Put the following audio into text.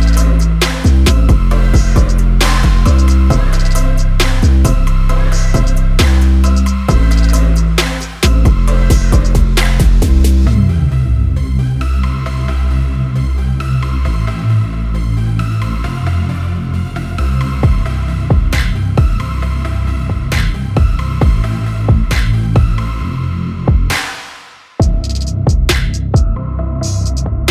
(no speech)